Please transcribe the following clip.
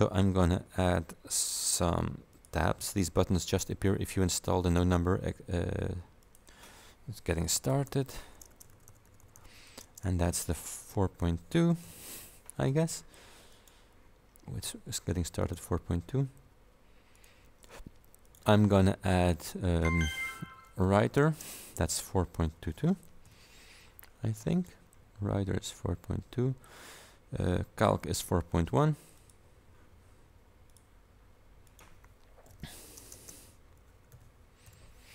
So I'm gonna add some tabs. These buttons just appear if you install the no number. It's getting started, and that's the 4.2, I guess. It's getting started 4.2. I'm gonna add writer. That's 4.22, I think. Writer is 4.2. Calc is 4.1.